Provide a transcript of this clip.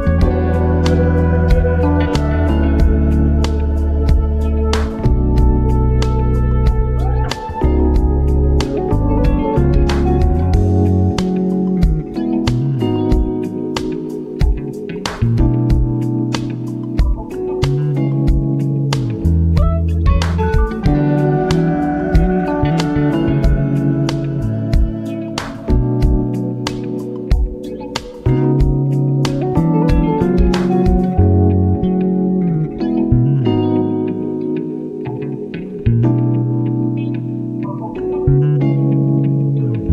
(no speech)